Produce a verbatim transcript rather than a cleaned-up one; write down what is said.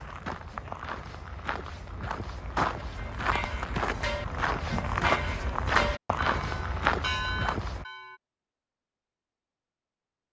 (no speech)